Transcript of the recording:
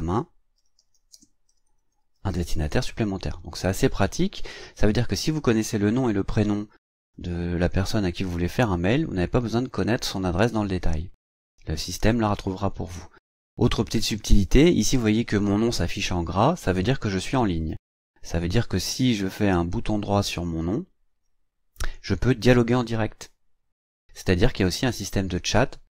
main un destinataire supplémentaire. Donc c'est assez pratique. Ça veut dire que si vous connaissez le nom et le prénom de la personne à qui vous voulez faire un mail, vous n'avez pas besoin de connaître son adresse dans le détail. Le système la retrouvera pour vous. Autre petite subtilité, ici vous voyez que mon nom s'affiche en gras, ça veut dire que je suis en ligne. Ça veut dire que si je fais un bouton droit sur mon nom, je peux dialoguer en direct. C'est-à-dire qu'il y a aussi un système de chat